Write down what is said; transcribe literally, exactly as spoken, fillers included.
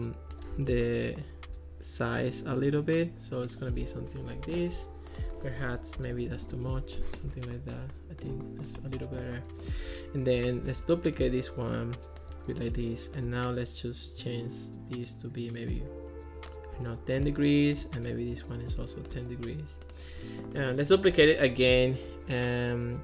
the size a little bit, so it's gonna be something like this. Perhaps maybe that's too much, something like that. I think that's a little better. And then let's duplicate this one with like this, and now let's just change this to be maybe, you know, ten degrees, and maybe this one is also ten degrees. And let's duplicate it again, and